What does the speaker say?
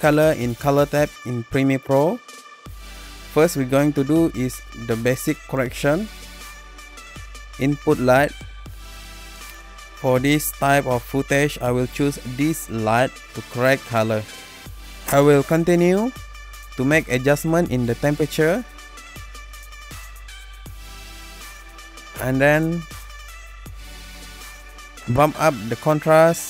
color in color tab in Premiere Pro. First we're going to do is the basic correction, input light. For this type of footage, I will choose this light to correct color. I will continue to make adjustment in the temperature, and then bump up the contrast